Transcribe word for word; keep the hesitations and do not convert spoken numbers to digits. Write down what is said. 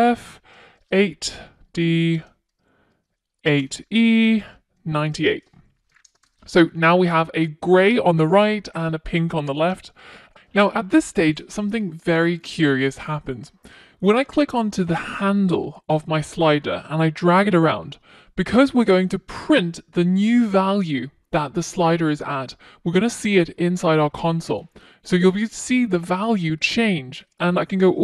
F eight D eight E ninety-eight. So now we have a grey on the right and a pink on the left. Now at this stage, something very curious happens. When I click onto the handle of my slider and I drag it around, because we're going to print the new value that the slider is at, we're going to see it inside our console. So you'll be able to see the value change, and I can go